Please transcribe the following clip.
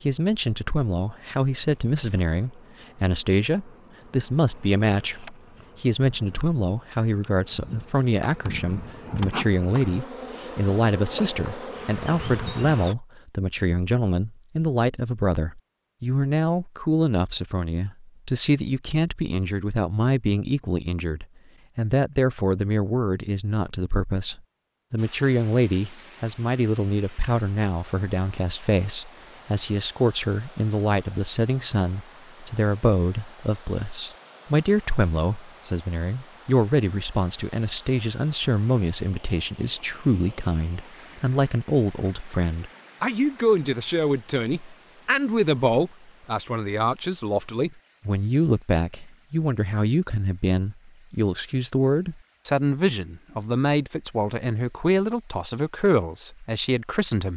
He has mentioned to Twemlow how he said to Mrs. Veneering, "Anastasia, this must be a match." He has mentioned to Twemlow how he regards Sophronia Akersham, the mature young lady, in the light of a sister, and Alfred Lammel, the mature young gentleman, in the light of a brother. "You are now cool enough, Sophronia, to see that you can't be injured without my being equally injured, and that therefore the mere word is not to the purpose. The mature young lady has mighty little need of powder now for her downcast face, as he escorts her in the light of the setting sun to their abode of bliss." "My dear Twemlow," says Veneering, "your ready response to Anastasia's unceremonious invitation is truly kind, and like an old friend." "Are you going to the Sherwood tourney? And with a bow?" asked one of the archers loftily. "When you look back, you wonder how you can have been, you'll excuse the word?" Sudden vision of the maid Fitzwalter and her queer little toss of her curls, as she had christened him.